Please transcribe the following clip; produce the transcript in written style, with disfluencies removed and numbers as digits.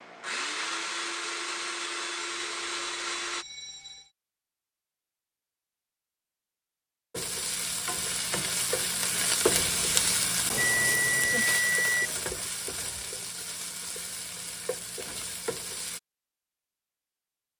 (no speech)